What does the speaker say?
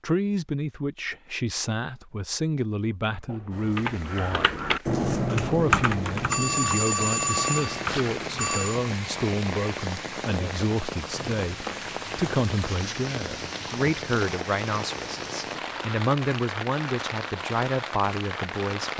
Trees beneath which she sat were singularly battered, rude, and wide, and for a few minutes Mrs. Yeobright dismissed thoughts of her own storm-broken and exhausted state to contemplate there. Great herd of rhinoceroses, and among them was one which had the dried-up body of the boy's